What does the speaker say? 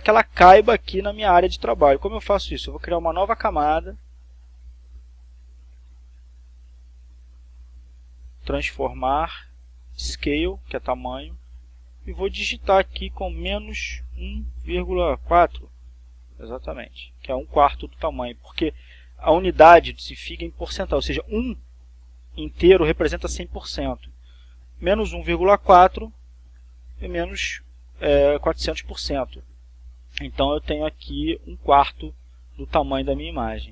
que ela caiba aqui na minha área de trabalho. Como eu faço isso? Eu vou criar uma nova camada, transformar scale, que é tamanho, e vou digitar aqui com menos 1,4, exatamente, que é 1/4 do tamanho, porque a unidade se fica em porcentagem, ou seja, 1 inteiro representa 100%, menos 1,4 é menos 400%. Então eu tenho aqui 1/4 do tamanho da minha imagem.